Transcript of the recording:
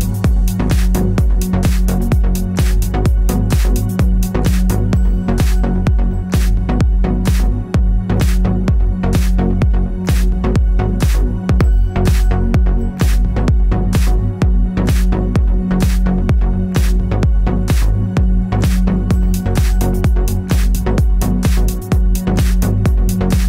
(no speech)